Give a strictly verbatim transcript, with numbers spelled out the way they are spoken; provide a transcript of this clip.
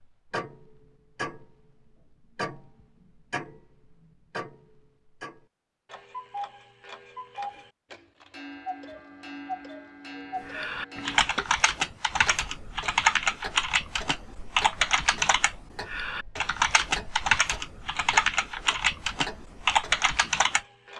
(no speech)